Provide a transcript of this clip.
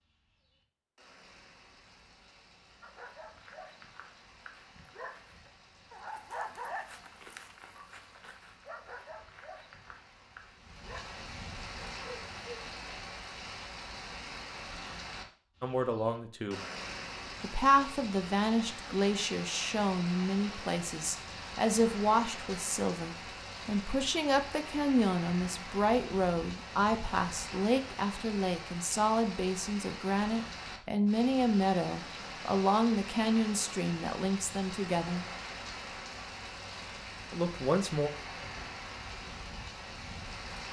Somewhere along the tube. The path of the vanished glacier shone in many places, as if washed with silver, and pushing up the cañon on this bright road, I passed lake after lake and solid basins of granite and many a meadow along the canyon stream that links them together. I looked once more